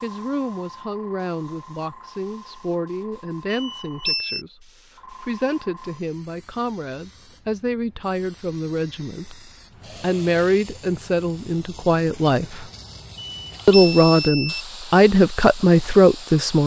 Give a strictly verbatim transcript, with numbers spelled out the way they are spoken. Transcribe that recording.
His room was hung round with boxing, sporting, and dancing pictures, presented to him by comrades as they retired from the regiment and married and settled into quiet life. Little Rawdon, I'd have cut my throat this morning.